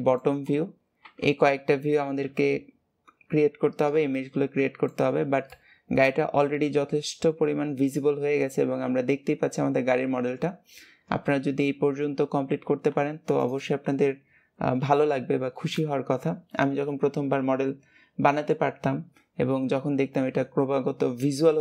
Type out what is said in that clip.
Bottom view, এই কয়েকটা view আমাদেরকে ক্রিয়েট করতে হবে, ইমেজগুলো ক্রিয়েট করতে হবে। বাট গাড়িটা অলরেডি যথেষ্ট পরিমাণ ভিজিবল হয়ে গেছে এবং আমরা দেখতেই পাচ্ছি আমাদের গাড়ির মডেলটা। আপনারা যদি এই পর্যন্ত কমপ্লিট করতে পারেন তো অবশ্যই আপনাদের ভালো লাগবে বা খুশি হওয়ার কথা। আমি যখন প্রথমবার মডেল বানাতে পারতাম এবং যখন দেখতাম এটা ক্রমাগত ভিজুয়াল